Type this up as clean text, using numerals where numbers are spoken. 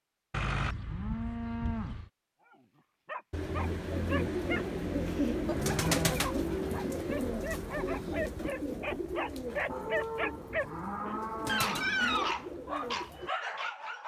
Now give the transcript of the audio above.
(no speech)